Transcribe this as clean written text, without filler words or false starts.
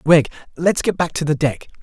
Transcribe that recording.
Weg, let's get back to the deck.